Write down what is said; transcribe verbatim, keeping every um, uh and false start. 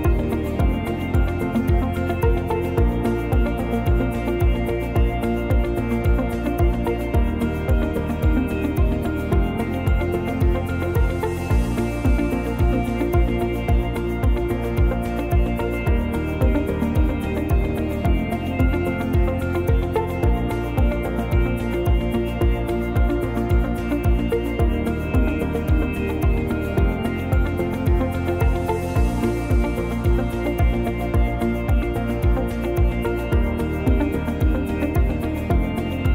(no speech)